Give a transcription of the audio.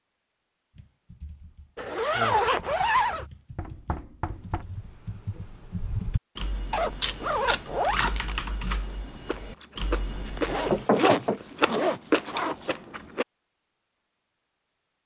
Yeah.